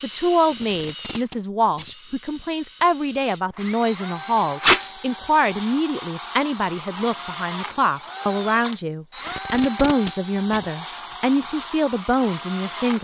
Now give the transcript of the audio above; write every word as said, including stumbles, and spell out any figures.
The two old maids, Missus Walsh, who complains every day about the noise in the halls, inquired immediately if anybody had looked behind the clock. All around you, and the bones of your mother, and you can feel the bones in your fingers.